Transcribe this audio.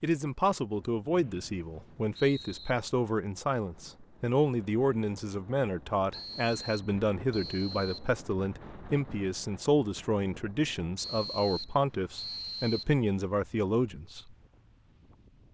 It is impossible to avoid this evil when faith is passed over in silence, and only the ordinances of men are taught, as has been done hitherto by the pestilent, impious, and soul-destroying traditions of our pontiffs and opinions of our theologians.